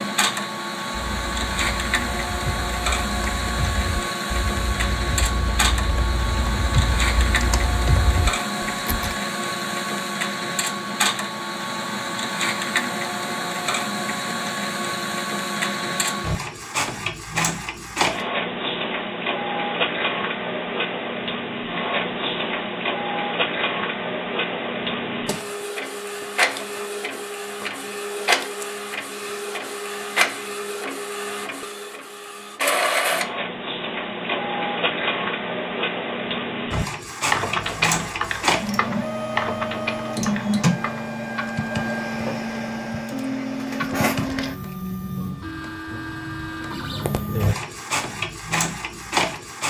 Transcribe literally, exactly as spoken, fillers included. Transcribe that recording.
Yeah.